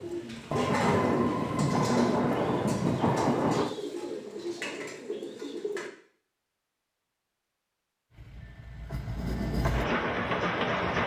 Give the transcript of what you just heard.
(no speech)